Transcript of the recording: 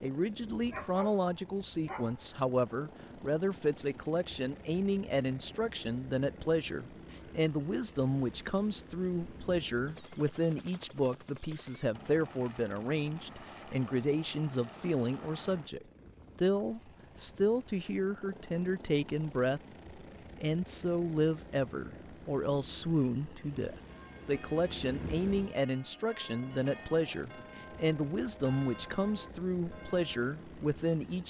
A rigidly chronological sequence, however, rather fits a collection aiming at instruction than at pleasure. And the wisdom which comes through pleasure within each book, the pieces have therefore been arranged in gradations of feeling or subject. Still to hear her tender taken breath, and so live ever, or else swoon to death. A collection aiming at instruction than at pleasure. And the wisdom which comes through pleasure within each